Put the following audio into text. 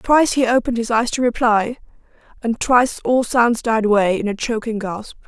Twice he opened his eyes to reply, and twice all sounds died away in a choking gasp.